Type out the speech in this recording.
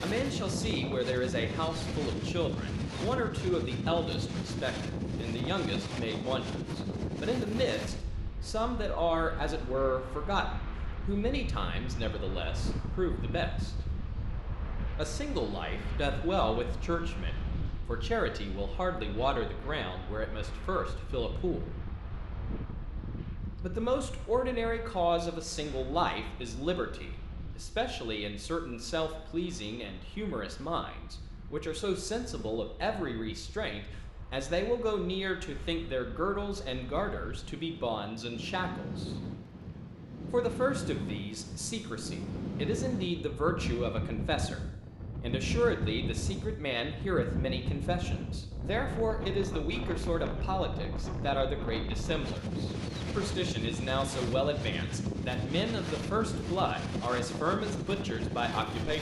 A man shall see where there is a house full of children, one or two of the eldest respected, and the youngest made wonders, but in the midst some that are, as it were, forgotten, who many times, nevertheless, prove the best. A single life doth well with churchmen, for charity will hardly water the ground where it must first fill a pool. But the most ordinary cause of a single life is liberty, especially in certain self-pleasing and humorous minds, which are so sensible of every restraint, as they will go near to think their girdles and garters to be bonds and shackles. For the first of these, secrecy, it is indeed the virtue of a confessor, and assuredly the secret man heareth many confessions. Therefore it is the weaker sort of politics that are the great dissemblers. Superstition is now so well advanced that men of the first blood are as firm as butchers by occupation.